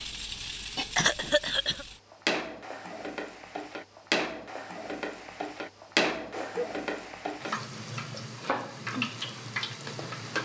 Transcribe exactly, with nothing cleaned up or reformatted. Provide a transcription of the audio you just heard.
(no speech)